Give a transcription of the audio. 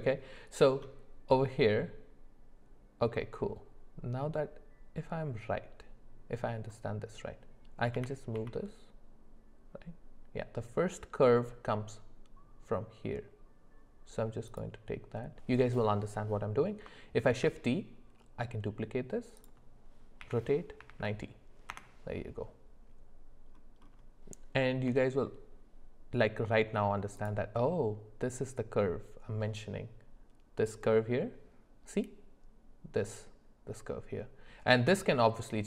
Okay, so over here, okay, cool. Now that if I'm right, if I understand this right, I can just move this, right? Yeah, the first curve comes from here. So I'm just going to take that. You guys will understand what I'm doing. If I shift D, I can duplicate this, rotate 90. There you go. And you guys will, like right now, understand that, oh, this is the curve I'm mentioning. This curve here, see? This curve here. And this can obviously